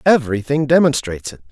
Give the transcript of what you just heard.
Everything demonstrates it.